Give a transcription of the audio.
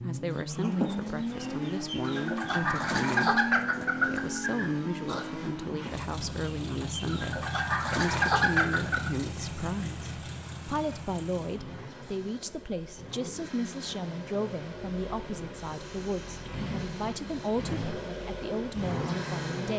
As they were assembling for breakfast on this morning, Ota Chimney, it was so unusual for them to leave the house early on a Sunday that Mr. Chimney looked at him with surprise. Piloted by Lloyd, they reached the place just as Mrs. Sherman drove in from the opposite side of the woods and had invited them all to a picnic at the old mill on the following day.